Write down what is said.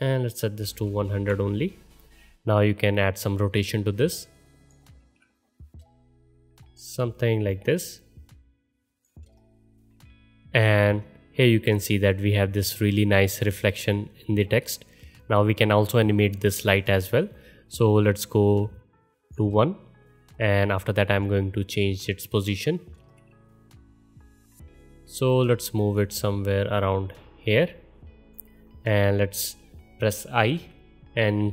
and let's set this to 100 only. Now you can add some rotation to this, something like this. And here you can see that we have this really nice reflection in the text. Now we can also animate this light as well. So let's go to 1, and after that I'm going to change its position. So let's move it somewhere around here, and let's press I and